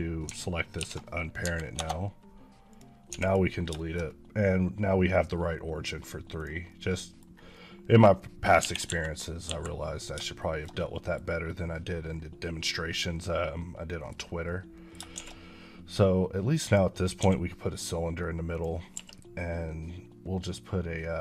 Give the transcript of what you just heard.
to select this and unparent it now. Now we can delete it. And now we have the right origin for 3. Just in my past experiences, I realized I should probably have dealt with that better than I did in the demonstrations I did on Twitter. So at least now at this point we can put a cylinder in the middle, and we'll just put a